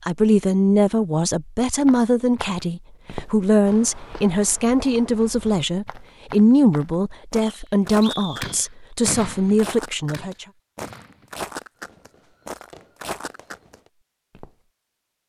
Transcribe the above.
I believe there never was a better mother than Caddy, who learns, in her scanty intervals of leisure, innumerable deaf and dumb arts to soften the affliction of her child.